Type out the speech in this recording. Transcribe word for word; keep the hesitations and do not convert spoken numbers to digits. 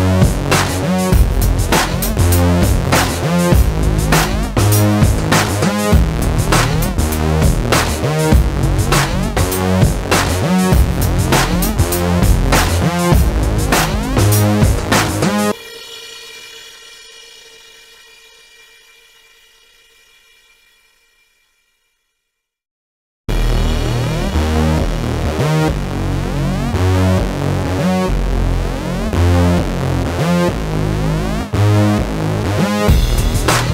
(no speech)